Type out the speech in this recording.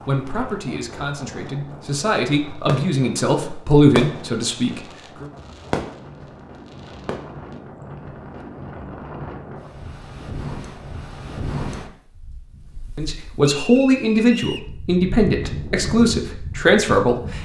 When property is concentrated, society, abusing itself, polluted, so to speak, was wholly individual, independent, exclusive, transferable,